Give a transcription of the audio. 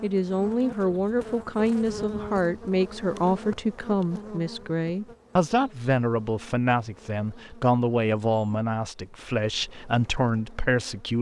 It is only her wonderful kindness of heart makes her offer to come, Miss Grey. Has that venerable fanatic, then, gone the way of all monastic flesh, and turned persecutor?